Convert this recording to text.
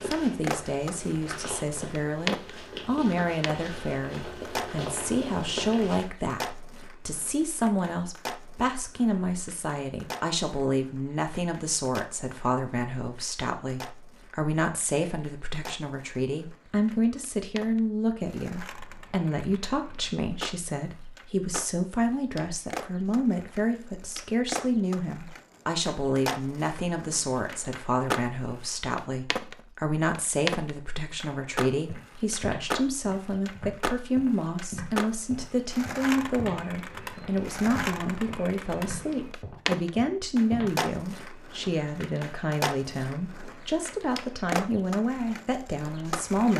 Some of these days, he used to say severely, I'll marry another fairy, and see how she'll like that. To see someone else basking in my society. I shall believe nothing of the sort, said Father Van Hove stoutly. Are we not safe under the protection of our treaty? I'm going to sit here and look at you, and let you talk to me, she said. He was so finely dressed that for a moment Fairyfoot scarcely knew him. I shall believe nothing of the sort, said Father Van Hove stoutly. Are we not safe under the protection of our treaty? He stretched himself on the thick perfumed moss and listened to the tinkling of the water, and it was not long before he fell asleep. I began to know you, she added in a kindly tone, just about the time he went away. Sat down on a small